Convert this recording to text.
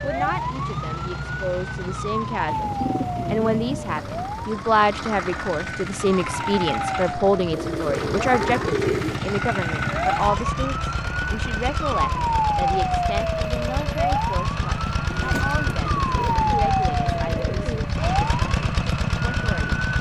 Would not each of them be exposed to the same casualty, and when these happen, be obliged to have recourse to the same expedients for upholding its authority, which are objected to in the government of all the states? We should recollect that the extent of the military force must, at all events, be regulated by the authority